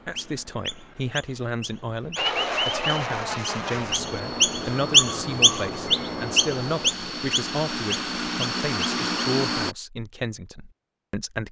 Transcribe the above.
At this time, he had his lands in Ireland, a townhouse in St James's Square, another in Seymour Place, and still another, which was afterward become famous as Broad House in Kensington. And